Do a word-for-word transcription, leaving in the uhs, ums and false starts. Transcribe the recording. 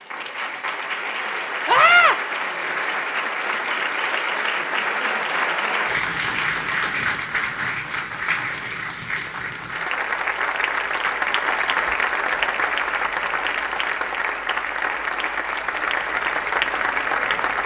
(no speech)